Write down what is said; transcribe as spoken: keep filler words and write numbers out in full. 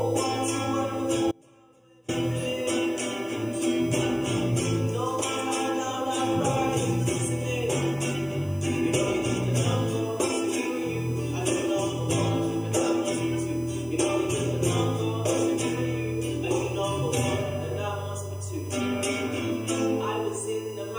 (no speech)